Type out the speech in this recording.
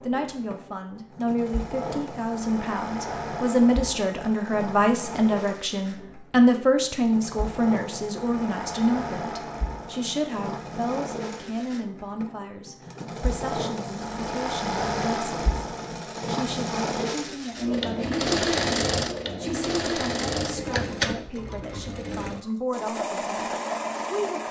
The Nightingale Fund, now nearly £50,000, was administered under her advice and direction, and the first training school for nurses organized and opened. She should have bells and cannon and bonfires, processions and invitations and dances. She should have everything that anybody needed. She seemed to have every scrap of white paper that she could find and bore it off with her. "We will